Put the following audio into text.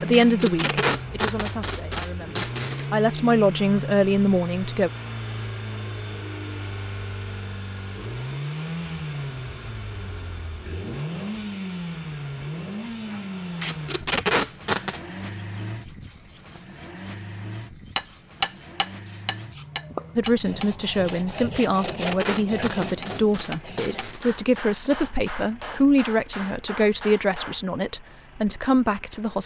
At the end of the week, it was on a Saturday, I remember, I left my lodgings early in the morning to go. Had written to Mr. Sherwin simply asking whether he had recovered his daughter. It was to give her a slip of paper, coolly directing her to go to the address written on it, and to come back to the hospital